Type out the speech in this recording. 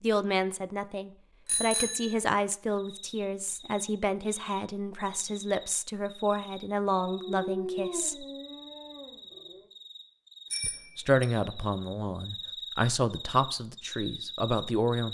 The old man said nothing, but I could see his eyes fill with tears as he bent his head and pressed his lips to her forehead in a long, loving kiss. Starting out upon the lawn, I saw the tops of the trees about the Oriental